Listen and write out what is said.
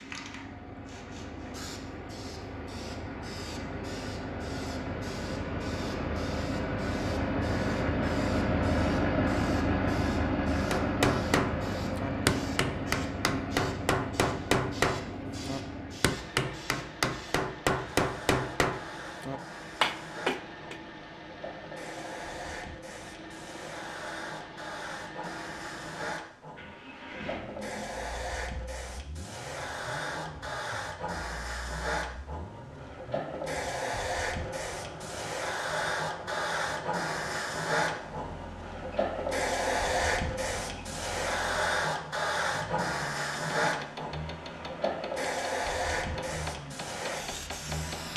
(no speech)